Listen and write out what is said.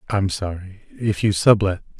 I'm sorry. If you sublet